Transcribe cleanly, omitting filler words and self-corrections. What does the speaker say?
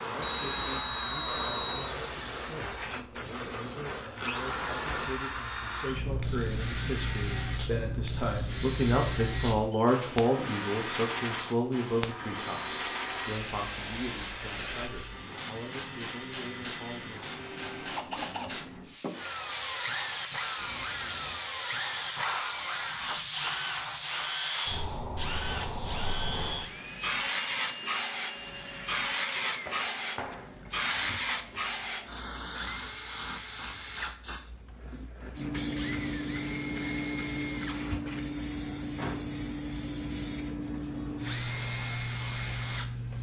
How considered a sensational career in its history been at this time? Looking up, they saw a large bald eagle circling slowly above the treetops. Gray Fox immediately became excited. However, he was only able to follow the eagle.